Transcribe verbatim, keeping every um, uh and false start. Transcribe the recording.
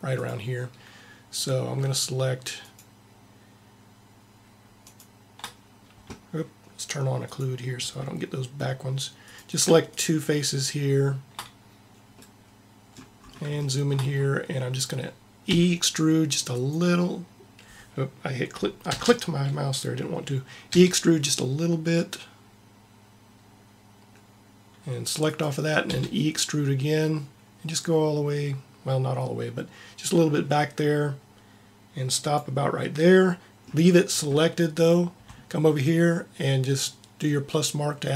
right around here. So I'm going to select, oops, let's turn on occlude here so I don't get those back ones. Just select two faces here and zoom in here, and I'm just going to E-extrude just a little. Oh, I hit click. I clicked my mouse there. I didn't want to. E-extrude just a little bit, and select off of that, and then E-extrude again, and just go all the way. Well, not all the way, but just a little bit back there, and stop about right there. Leave it selected though. Come over here and just do your plus mark to